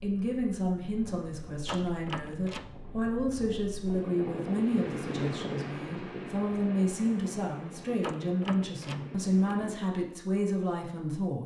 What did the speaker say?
In giving some hint on this question, I know that, while all socialists will agree with many of the suggestions made, some of them may seem to sound strange and venturesome, as in manners, habits, ways of life and thought.